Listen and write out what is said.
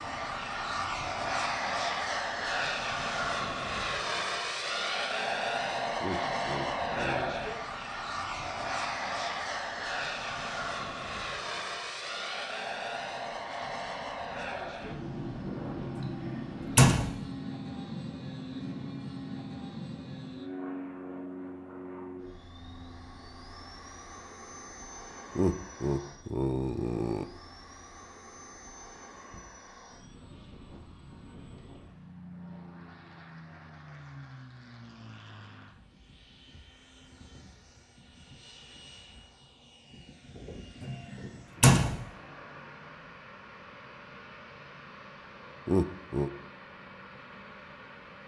(no speech)